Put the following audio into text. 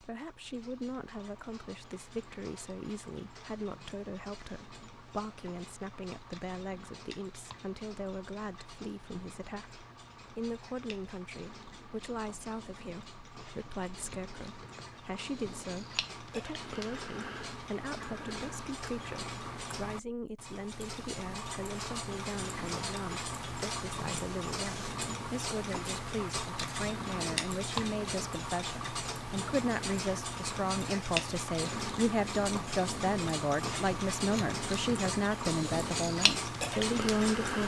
Perhaps she would not have accomplished this victory so easily had not Toto helped her, barking and snapping at the bare legs of the imps until they were glad to flee from his attack. "In the Quadling country, which lies south of here," replied the Scarecrow. As she did so, the top flew open, and out popped a dusky creature, rising its length into the air and then settling down upon the ground, just beside the little well. Miss Woodward was pleased with the frank manner in which he made this confession, and could not resist the strong impulse to say, "You have done just then, my lord, like Miss Milner, for she has not been in bed the whole night." Billy groaned